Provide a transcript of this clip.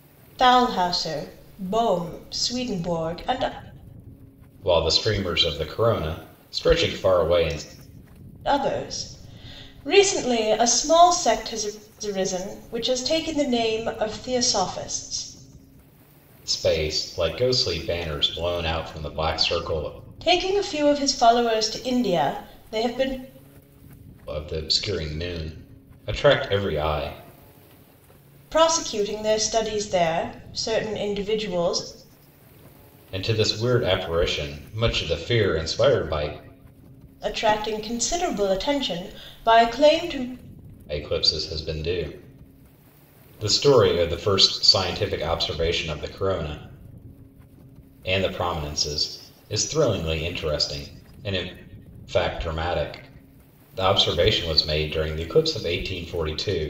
Thalhauser, Bohm, Swedenborg, and while the streamers of the Corona, stretching far away, and others. Recently, a small sect has arisen, which has taken the name of Theosophists. Space, like ghostly banners blown out from the black circle. Taking a few of his followers to India, they have been of the obscuring moon, attract every eye. Prosecuting their studies there, certain individuals, and to this weird apparition, much of the fear inspired by attracting considerable attention by a claim to eclipses has been due. The story of the first scientific observation of the corona and the prominences is thrillingly interesting and in fact dramatic. The observation was made during the eclipse of 1842,